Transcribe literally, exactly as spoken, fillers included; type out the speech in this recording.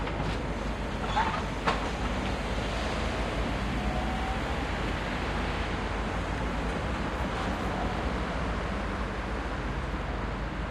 (no speech)